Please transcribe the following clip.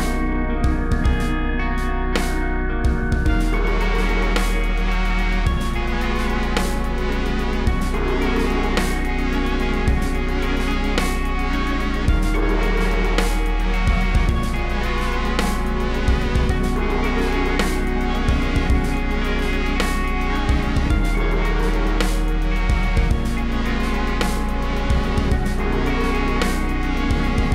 (no speech)